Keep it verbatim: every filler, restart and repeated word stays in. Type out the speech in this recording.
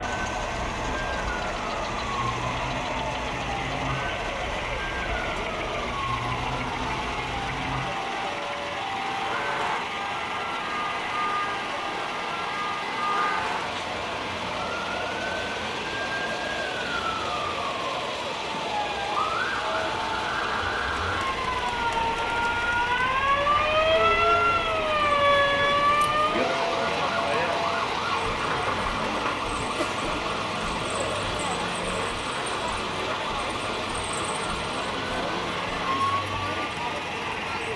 (no speech)